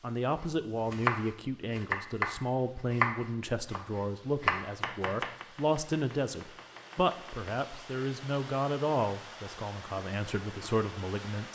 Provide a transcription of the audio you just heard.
On the opposite wall near the acute angle stood a small plain wooden chest of drawers looking, as it were, lost in a desert. "But, perhaps, there is no God at all," Raskolnikov answered with a sort of malignant